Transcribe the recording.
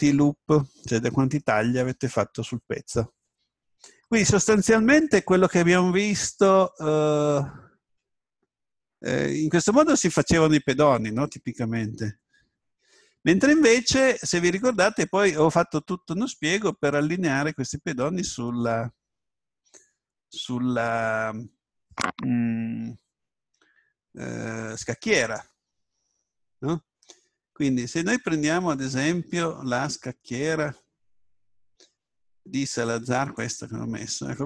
loop, cioè da quanti tagli avete fatto sul pezzo. Quindi sostanzialmente quello che abbiamo visto, in questo modo si facevano i pedoni, no? Tipicamente. Mentre invece, se vi ricordate, poi ho fatto tutto uno spiego per allineare questi pedoni sulla scacchiera, no? Quindi se noi prendiamo ad esempio la scacchiera di Salazar, questa che ho messo, ecco,